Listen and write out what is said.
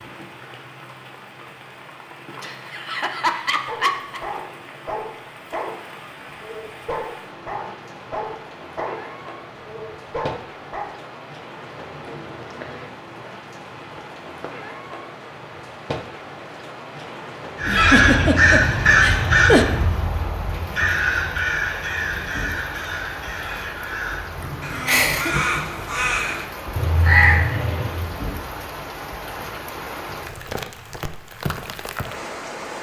(no speech)